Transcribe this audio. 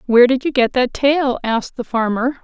"Where did you get that tail?" asked the farmer.